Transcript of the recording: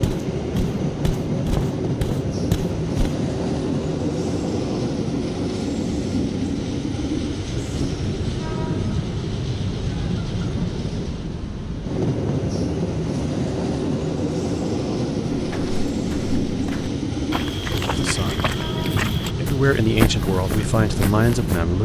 In the ancient world, we find the mines of Namlu